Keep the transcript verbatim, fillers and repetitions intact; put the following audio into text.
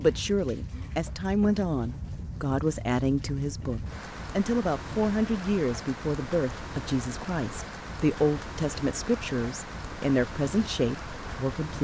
But surely, as time went on, God was adding to his book, until about four hundred years before the birth of Jesus Christ, the Old Testament scriptures, in their present shape, were complete.